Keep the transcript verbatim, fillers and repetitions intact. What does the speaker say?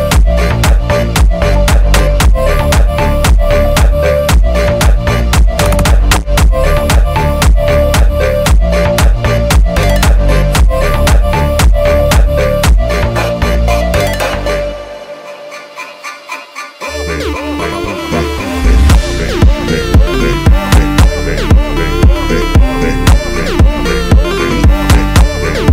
(no speech)